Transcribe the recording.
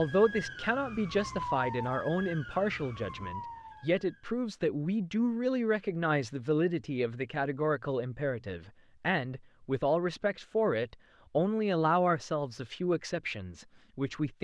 Although this cannot be justified in our own impartial judgment, yet it proves that we do really recognize the validity of the categorical imperative, and, with all respect for it, only allow ourselves a few exceptions, which we think